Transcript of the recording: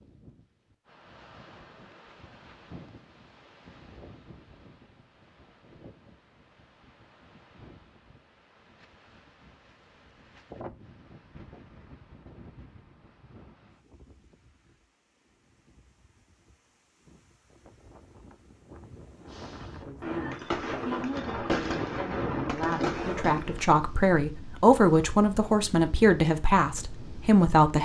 Tract of chalk prairie, over which one of the horsemen appeared to have passed, him without the